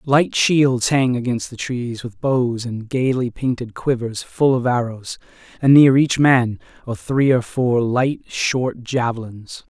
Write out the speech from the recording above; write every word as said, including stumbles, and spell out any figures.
Light shields hang against the trees with bows and gaily painted quivers full of arrows, and near each man are three or four light, short javelins.